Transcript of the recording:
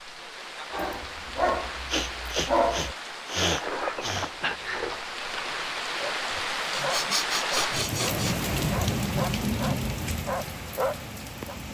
(no speech)